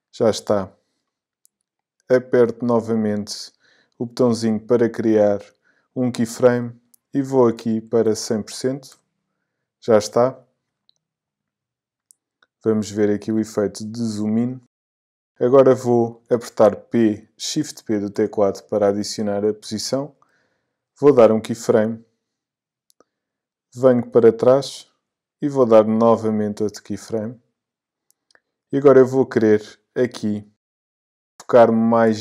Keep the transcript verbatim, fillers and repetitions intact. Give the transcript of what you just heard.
Já está. Aperto novamente o botãozinho para criar um keyframe e vou aqui para cem por cento. Já está. Vamos ver aqui o efeito de zoom in. Agora vou apertar P, Shift P do teclado para adicionar a posição. Vou dar um keyframe. Venho para trás e vou dar novamente outro keyframe. E agora eu vou querer aqui focar mais